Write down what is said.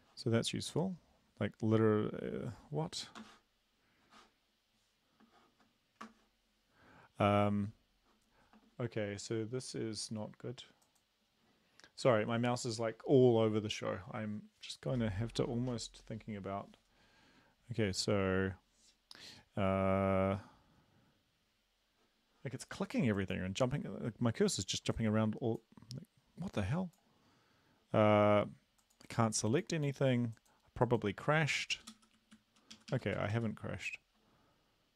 So that's useful. Like literally, what? Okay, so this is not good. Sorry, my mouse is like all over the show. I'm just going to have to almost thinking about. Okay, so like it's clicking everything and jumping. Like my cursor's just jumping around all. Like, what the hell? I can't select anything. I probably crashed. Okay, I haven't crashed.